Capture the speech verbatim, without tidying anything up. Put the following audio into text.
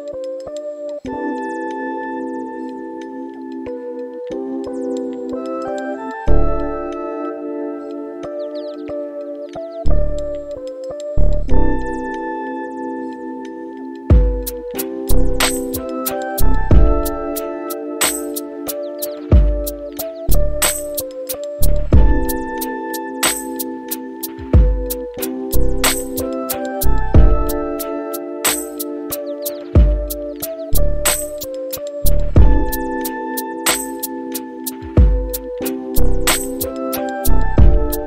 (no speech)